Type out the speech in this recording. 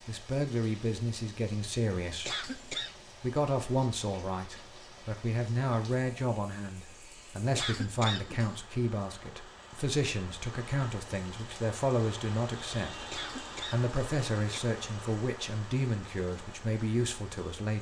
This burglary business is getting serious. We got off once all right, but we have now a rare job on hand. Unless we can find the Count's key basket. Physicians took account of things which their followers do not accept, and the Professor is searching for witch and demon cures which may be useful to us later.